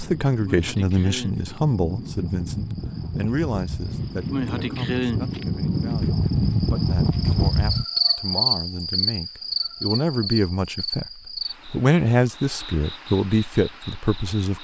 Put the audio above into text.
The congregation of the mission is humble, said Vincent, and realizes that their comment is nothing of any value, but that it is more apt to mar than to make. It will never be of much effect. But when it has this spirit, it will be fit for the purposes of